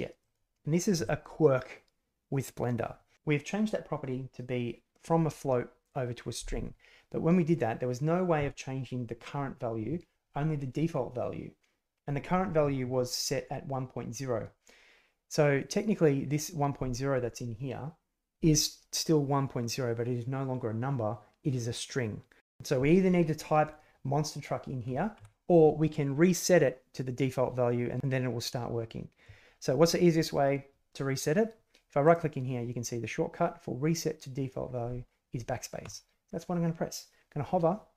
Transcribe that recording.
And this is a quirk with Blender. We've changed that property to be from a float over to a string. But when we did that, there was no way of changing the current value, only the default value. And the current value was set at 1.0. So technically this 1.0 that's in here is still 1.0, but it is no longer a number, it is a string. So we either need to type monster truck in here, or we can reset it to the default value and then it will start working. So what's the easiest way to reset it? If I right click in here, you can see the shortcut for reset to default value is backspace. That's what I'm going to press. I'm going to hover